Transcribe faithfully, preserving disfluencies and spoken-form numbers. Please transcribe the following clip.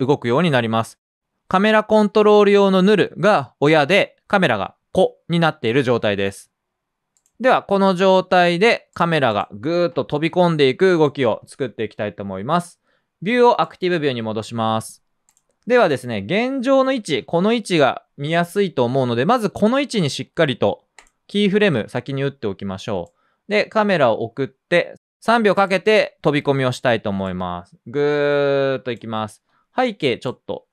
動くようになります。カメラコントロール用のヌルが親で、カメラが子になっている状態です。では、この状態でカメラがぐーっと飛び込んでいく動きを作っていきたいと思います。ビューをアクティブビューに戻します。ではですね、現状の位置、この位置が見やすいと思うので、まずこの位置にしっかりとキーフレーム先に打っておきましょう。で、カメラを送ってさんびょうかけて飛び込みをしたいと思います。ぐーっといきます。背景ちょっと